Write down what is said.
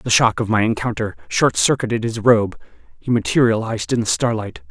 The shock of my encounter short-circuited his robe. He materialized in the starlight,